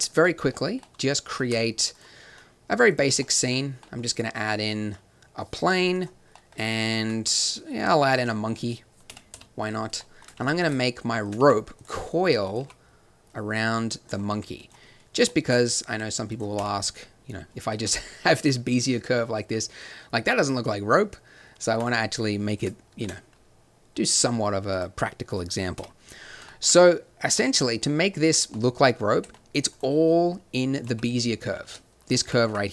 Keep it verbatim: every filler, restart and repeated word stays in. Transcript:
very quickly just create a very basic scene. I'm just going to add in a plane, and yeah, I'll add in a monkey. Why not? And I'm going to make my rope coil around the monkey. Just because I know some people will ask, you know, if I just have this Bezier curve like this, like that doesn't look like rope. So I want to actually make it, you know, do somewhat of a practical example. So essentially, to make this look like rope, it's all in the Bezier curve. This curve right